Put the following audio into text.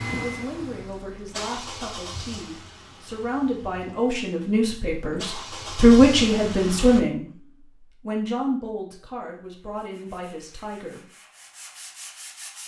He was lingering over his last cup of tea, surrounded by an ocean of newspapers, through which he had been swimming, when John Bold's card was brought in by his tiger.